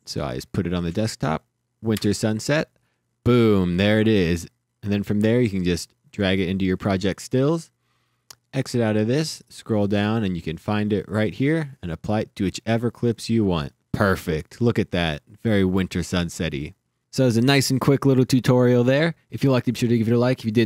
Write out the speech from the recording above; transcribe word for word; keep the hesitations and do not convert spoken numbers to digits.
So I just put it on the desktop, winter sunset, boom, there it is. And then from there, you can just drag it into your project stills, exit out of this, scroll down, and you can find it right here and apply it to whichever clips you want. Perfect. Look at that. Very winter sunset-y. So it was a nice and quick little tutorial there. If you liked it, be sure to give it a like. If you did,